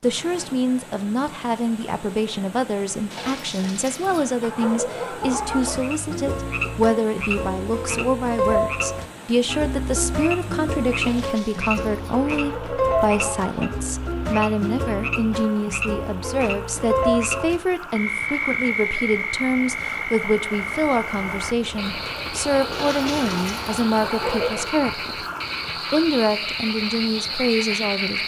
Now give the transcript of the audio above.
The surest means of not having the approbation of others in actions as well as other things is to solicit it, whether it be by looks or by words. Be assured that the spirit of contradiction can be conquered only by silence. Madame Necker ingeniously observes that these favorite and frequently repeated terms with which we fill our conversation serve ordinarily as a mark of people's character. Indirect and ingenious praise is already